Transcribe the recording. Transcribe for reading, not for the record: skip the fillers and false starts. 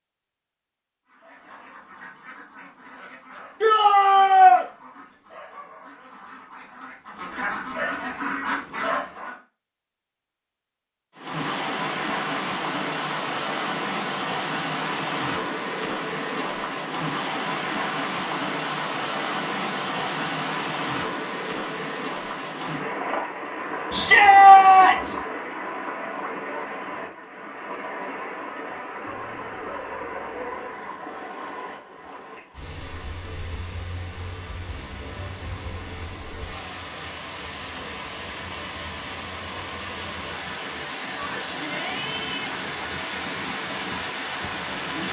Shit!